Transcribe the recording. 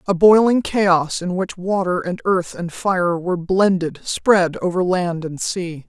a boiling chaos in which water and earth and fire were blended, spread over land and sea.